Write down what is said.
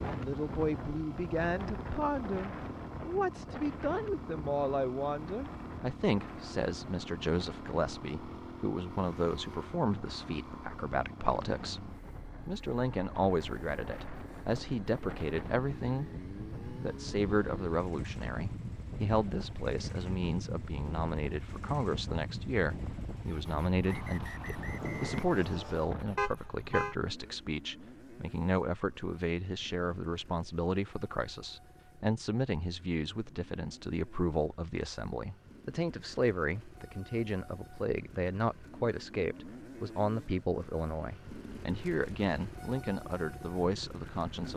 Little Boy Blue began to ponder. What's to be done with them all, I wonder? I think, says Mr. Joseph Gillespie, who was one of those who performed this feat of acrobatic politics. Mr. Lincoln always regretted it, as he deprecated everything that savored of the revolutionary. He held this place as a means of being nominated for Congress the next year. He was nominated and defeated. He supported his bill in a perfectly characteristic speech, making no effort to evade his share of the responsibility for the crisis, and submitting his views with diffidence to the approval of the Assembly. The taint of slavery, the contagion of a plague they had not quite escaped, was on the people of Illinois. And here again, Lincoln uttered the voice of the conscience